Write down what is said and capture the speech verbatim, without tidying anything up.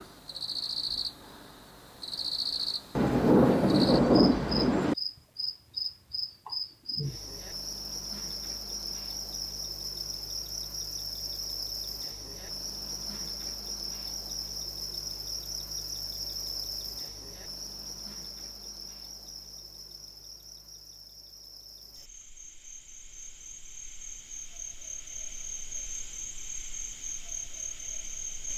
(no speech)